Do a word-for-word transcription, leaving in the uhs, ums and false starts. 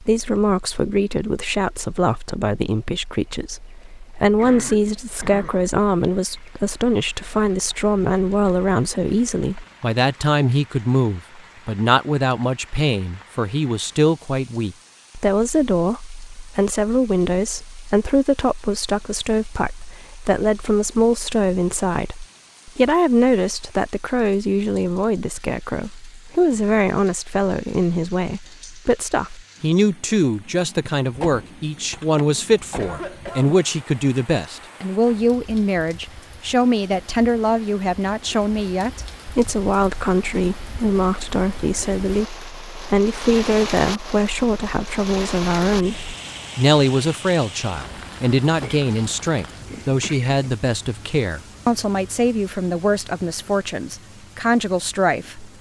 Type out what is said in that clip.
These remarks were greeted with shouts of laughter by the impish creatures, and one seized the Scarecrow's arm and was astonished to find the straw man whirl around so easily. By that time he could move, but not without much pain, for he was still quite weak. There was a door, and several windows, and through the top was stuck a stovepipe that led from a small stove inside. Yet I have noticed that the crows usually avoid the Scarecrow, who is a very honest fellow in his way, but stuff. He knew, too, just the kind of work each one was fit for, and which he could do the best. And will you, in marriage, show me that tender love you have not shown me yet? It's a wild country, remarked Dorothy soberly, and if we go there, we're sure to have troubles of our own. Nellie was a frail child, and did not gain in strength, though she had the best of care. Counsel might save you from the worst of misfortunes, conjugal strife,